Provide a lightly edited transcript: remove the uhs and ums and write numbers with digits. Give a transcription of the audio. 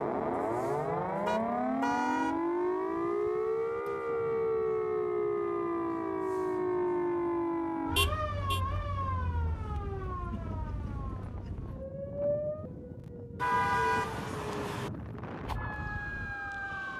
(no speech)